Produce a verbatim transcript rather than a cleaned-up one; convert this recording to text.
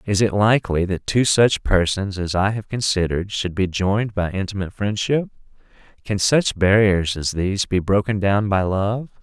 Is it likely that two such persons as I have considered should be joined by intimate friendship? Can such barriers as these be broken down by love?